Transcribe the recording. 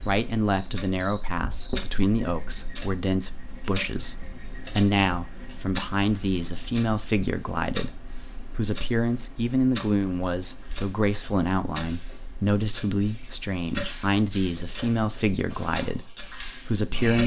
Right and left of the narrow pass between the oaks were dense bushes, and now, from behind these a female figure glided, whose appearance, even in the gloom, was, though graceful in outline, noticeably strange. Behind these a female figure glided, whose appearance